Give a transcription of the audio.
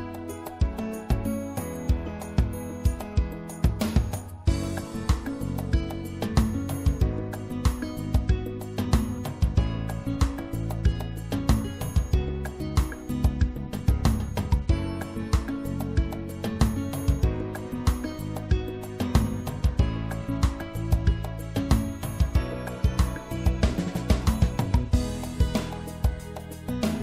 (no speech)